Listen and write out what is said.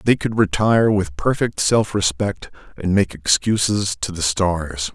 they could retire with perfect self-respect and make excuses to the stars.